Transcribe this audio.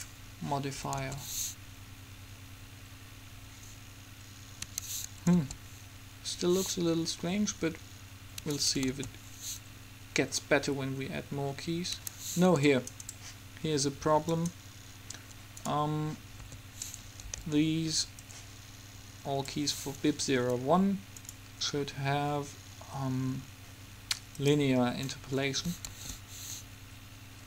modifier. Still looks a little strange, but we'll see if it gets better when we add more keys. No, here's a problem. These all keys for BIP01 should have linear interpolation.